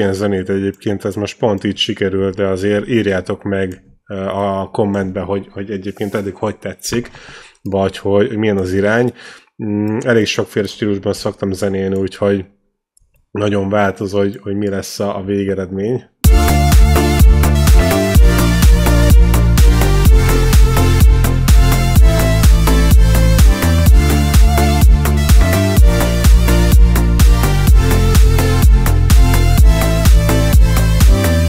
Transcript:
ilyen zenét egyébként, ez most pont így sikerült, de azért írjátok meg a kommentbe, hogy egyébként eddig hogy tetszik, vagy hogy milyen az irány. Elég sokféle stílusban szoktam zenélni, úgyhogy nagyon változó, hogy mi lesz a végeredmény.